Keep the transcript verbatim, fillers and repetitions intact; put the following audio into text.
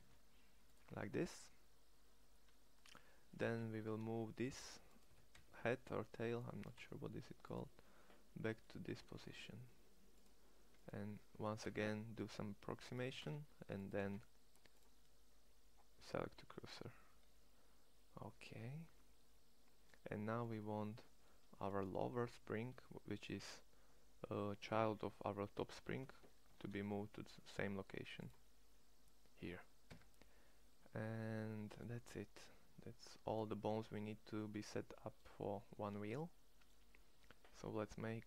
like this. Then we will move this head or tail, I'm not sure what is it called, back to this position, and once again do some approximation and then select the cursor. Okay, and now we want our lower spring, which is a child of our top spring, to be moved to the same location here. And that's it. That's all the bones we need to be set up for one wheel. So let's make